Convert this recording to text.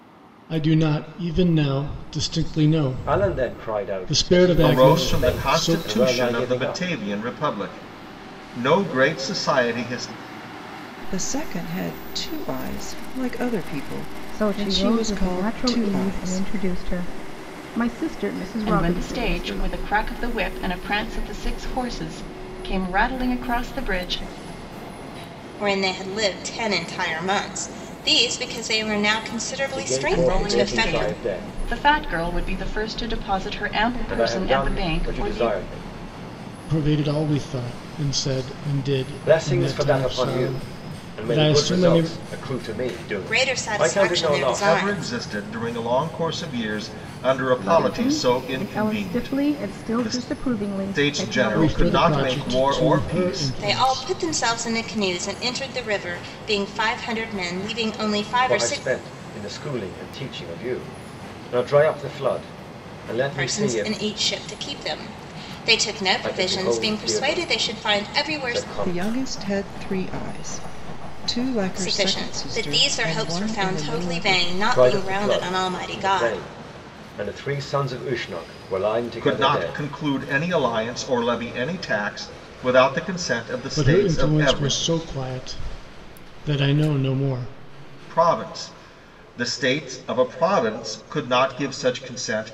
I do not, even now, distinctly know. Alan then cried out. The spirit of Agnes arose from the Constitution of the Batavian Republic. No great society has... The second had 2 eyes, like other people, so she was called Two Eyes. And introduced her. My sister, Mrs. Roberts. And when the stage, with a crack of the whip and a prance of the 6 horses, came rattling across the bridge, wherein they had lived 10 entire months, these because they were now considerably strengthened to defend them. The fat girl would be the first to deposit her ample person at the bank or the... Pervaded all we thought, and said, and did. Blessings for that upon you, and may the good results accrue to me doing. Greater satisfaction their design ever existed during a long course of years under a polity so inconvenient. Stiffly and still disapprovingly, States General could not make war or peace. They all put themselves into canoes and entered the river, being 500 men, leaving only 5 or 6 spent in the schooling and teaching of you. Now dry up the flood, and let me see it. In each ship to keep them. They took no provisions, being persuaded they should find everywhere. The youngest had 3 eyes. 2 like her second sister, but these their hopes were found totally vain, not being grounded on Almighty God. And the 3 sons of Uisnech were lying together. Could not conclude any alliance or levy any tax without the consent of the states of Everett. But her influence was so quiet that I know no more. Province. The states of a province could not give such consent